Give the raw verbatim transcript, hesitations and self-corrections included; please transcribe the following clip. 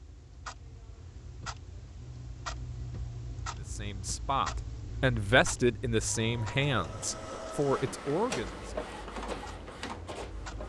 The same spot, and vested in the same hands, for its organs.